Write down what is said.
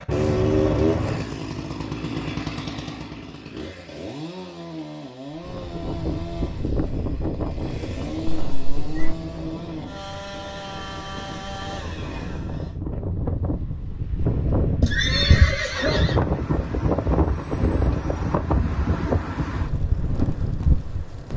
(no speech)